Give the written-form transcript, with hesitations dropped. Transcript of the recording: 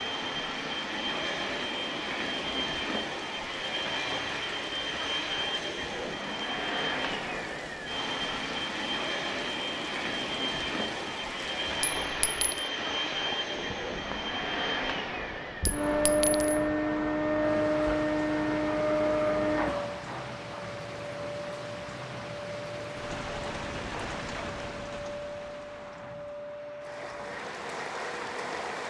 (no speech)